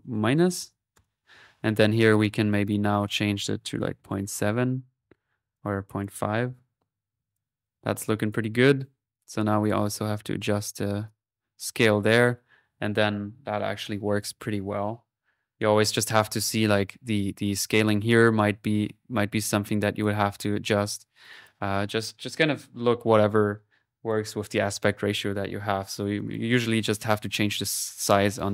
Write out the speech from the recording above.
minus. And then here we can maybe now change it to like 0.7 or 0.5. That's looking pretty good. So now we also have to adjust the scale there. And then that actually works pretty well. You always just have to see like the scaling here might be something that you would have to adjust. Just kind of look whatever works with the aspect ratio that you have. So you usually just have to change the size on